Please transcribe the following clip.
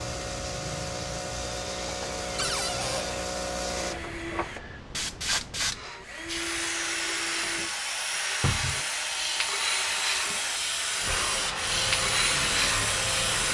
(no speech)